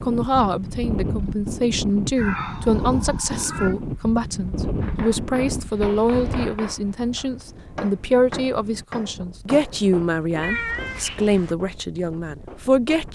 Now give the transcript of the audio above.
Conrad obtained the compensation due to an unsuccessful combatant. He was praised for the loyalty of his intentions and the purity of his conscience. "Get you, Marianne!" exclaimed the wretched young man. "Forget